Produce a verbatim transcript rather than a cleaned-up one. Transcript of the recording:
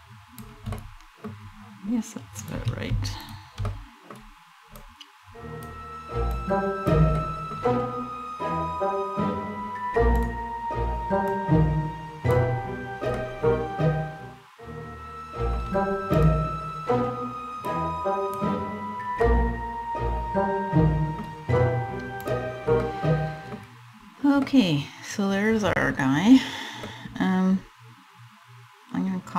Yes, that's about right. Okay, so there's our guy. Um, I'm going to